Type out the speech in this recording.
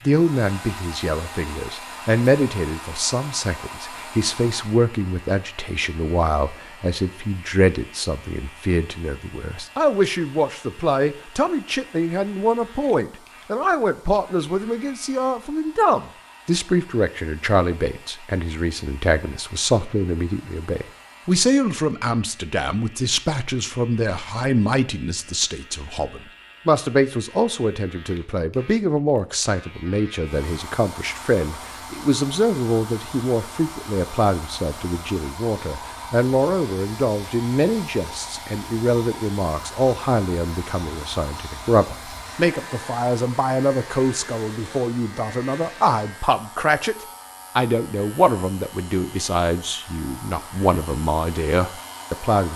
The old man bit his yellow fingers and meditated for some seconds, his face working with agitation the while, as if he dreaded something and feared to know the worst. "I wish you'd watched the play. Tommy Chitling hadn't won a point, and I went partners with him against the Artful and Dumb." This brief direction of Charlie Bates and his recent antagonist was softly and immediately obeyed. "We sailed from Amsterdam with dispatches from their High Mightiness the States of Holland." Master Bates was also attentive to the play, but being of a more excitable nature than his accomplished friend, it was observable that he more frequently applied himself to the gilly water, and moreover indulged in many jests and irrelevant remarks, all highly unbecoming a scientific rubber. "Make up the fires and buy another coal scuttle before you dot another eye, Pub Cratchit." "I don't know one of them that would do it besides you, not one of them, my dear," replied